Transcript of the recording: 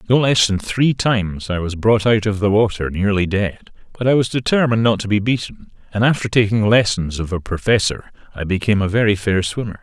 No less than 3 times I was brought out of the water nearly dead, but I was determined not to be beaten, and after taking lessons of a professor, I became a very fair swimmer.